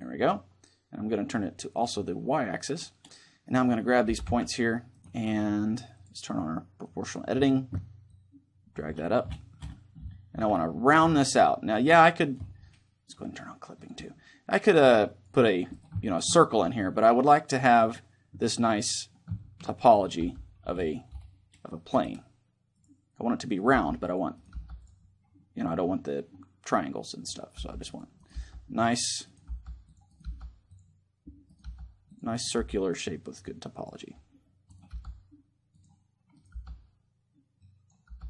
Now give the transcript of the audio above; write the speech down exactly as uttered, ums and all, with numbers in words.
There we go. And I'm going to turn it to also the y-axis. And now I'm going to grab these points here and let's turn on our proportional editing. Drag that up. And I want to round this out. Now, yeah, I could, let's go ahead and turn on clipping too. I could uh, put a, you know, a circle in here, but I would like to have this nice topology of a, of a plane. I want it to be round, but I want, you know, I don't want the triangles and stuff. So I just want nice, nice circular shape with good topology.